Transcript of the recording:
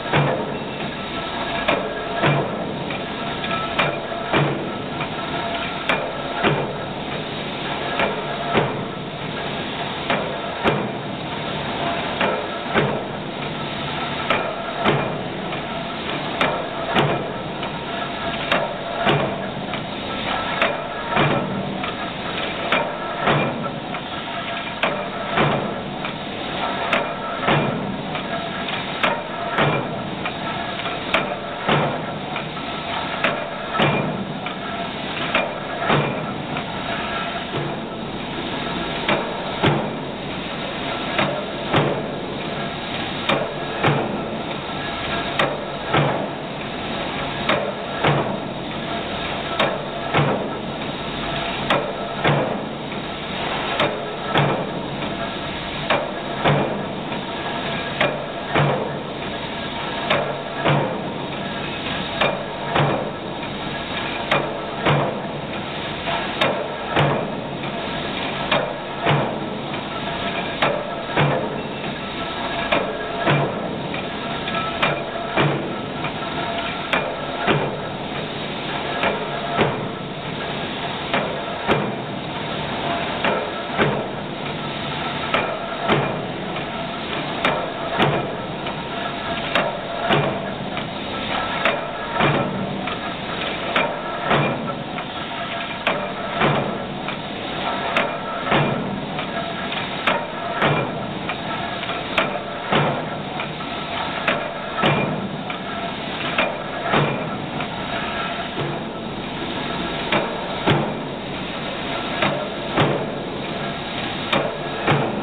(no speech)